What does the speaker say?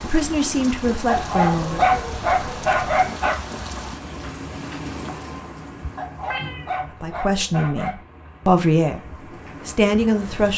The prisoner seemed to reflect for a moment. By questioning me, Poivriere, standing on the threshold